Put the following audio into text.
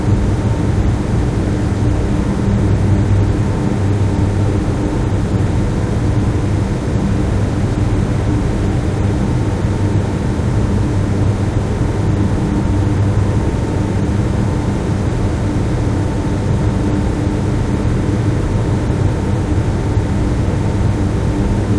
(no speech)